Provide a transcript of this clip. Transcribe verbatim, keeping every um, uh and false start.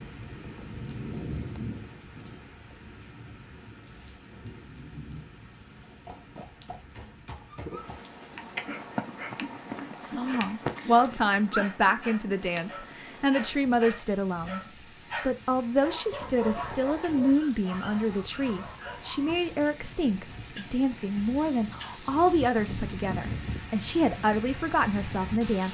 Saw. Wild Thyme jumped back into the dance, and the Tree Mother stood alone. But although she stood as still as a moonbeam under the tree, she made Eric think of dancing more than all the others put together, and she had utterly forgotten herself in the dance.